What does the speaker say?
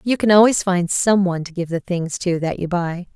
You can always find someone to give the things to that you buy.